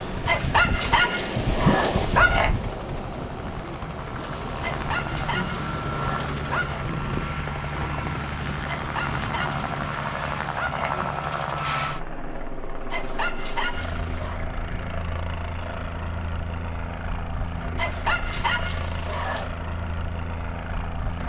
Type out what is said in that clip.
(no speech)